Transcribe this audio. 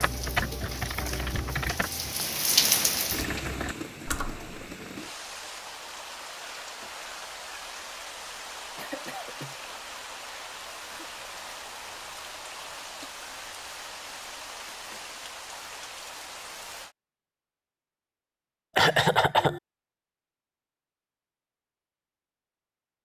(no speech)